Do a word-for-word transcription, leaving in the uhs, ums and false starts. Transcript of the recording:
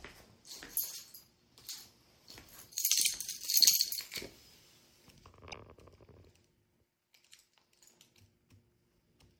(no speech)